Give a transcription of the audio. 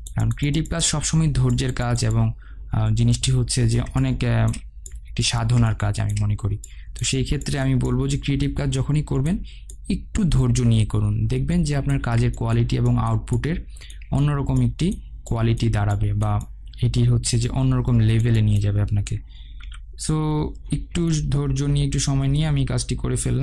কারণ ক্রিয়েটিভ কাজ সবসময় ধৈর্যের কাজ এবং জিনিসটি হচ্ছে যে অনেক একটি সাধনার কাজ আমি মনে করি। তো সেই ক্ষেত্রে আমি বলবো যে ক্রিয়েটিভ কাজ যখনই করবেন একটু ধৈর্য নিয়ে করুন, দেখবেন যে আপনার কাজের কোয়ালিটি এবং আউটপুটের অন্যরকম একটি কোয়ালিটি দাঁড়াবে বা এটি হচ্ছে যে অন্যরকম লেভেলে নিয়ে যাবে আপনাকে। সো একটু ধৈর্য নিয়ে একটু সময় নিয়ে আমি কাজটি করে ফেললাম।